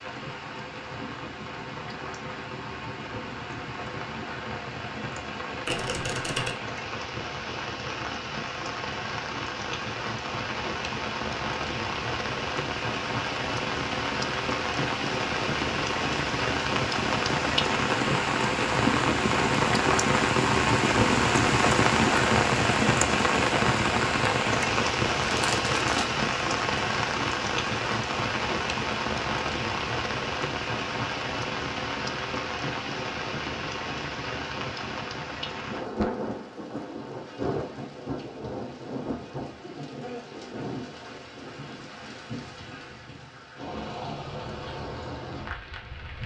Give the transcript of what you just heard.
(no speech)